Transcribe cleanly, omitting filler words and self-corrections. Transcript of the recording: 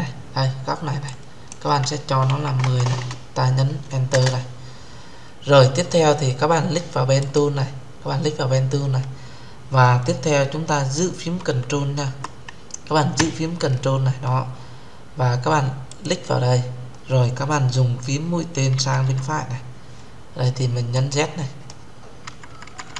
đây góc này này, các bạn sẽ cho nó là 10 này, ta nhấn enter này. Rồi tiếp theo thì các bạn click vào bên tool này, và tiếp theo chúng ta giữ phím Control nha. Các bạn giữ phím Control này đó, và các bạn click vào đây, rồi các bạn dùng phím mũi tên sang bên phải này. Đây thì mình nhấn Z này.